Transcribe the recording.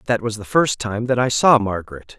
That was the first time that I saw Margaret.